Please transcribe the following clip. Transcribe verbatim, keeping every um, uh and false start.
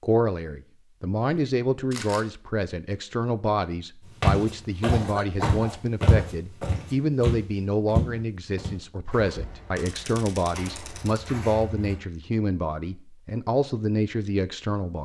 Corollary. The mind is able to regard as present external bodies by which the human body has once been affected, even though they be no longer in existence or present. By external bodies must involve the nature of the human body and also the nature of the external body.